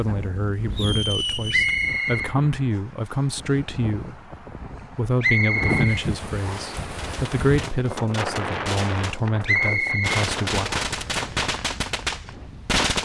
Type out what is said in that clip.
Suddenly to her, he blurted out twice, "I've come to you, I've come straight to you," without being able to finish his phrase. But the great pitifulness of that moment tormented Death in Costa Black.